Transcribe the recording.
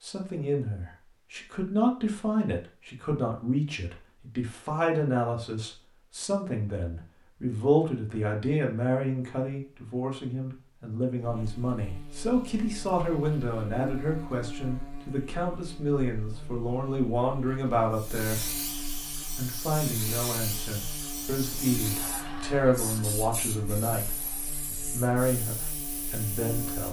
something in her. She could not define it. She could not reach it. It defied analysis. Something then revolted at the idea of marrying Cuddy, divorcing him, and living on his money. So Kitty sought her window and added her question to the countless millions forlornly wandering about up there and finding no answer. First deed, terrible in the watches of the night. Marry her and then tell